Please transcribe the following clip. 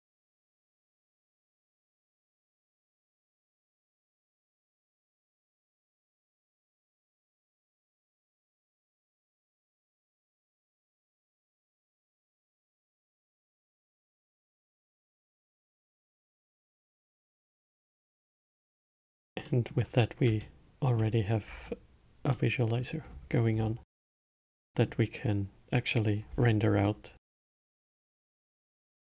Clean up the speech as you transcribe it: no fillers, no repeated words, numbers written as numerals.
And with that we already have a visualizer going on that we can actually render out